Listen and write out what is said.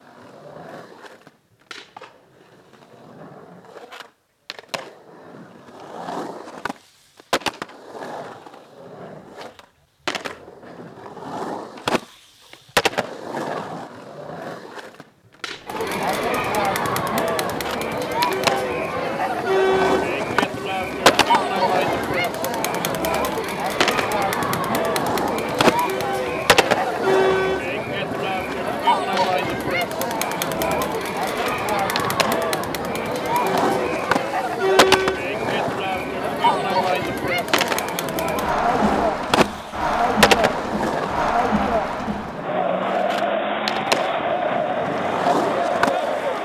(no speech)